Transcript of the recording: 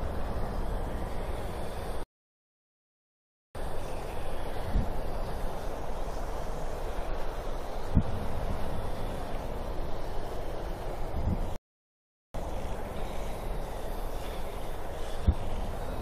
(no speech)